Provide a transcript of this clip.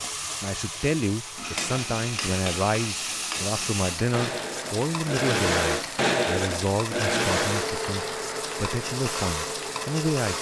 And I should tell you that sometimes when I rise after my dinner or in the middle of the night, I resolve on starting to think particular points in the way I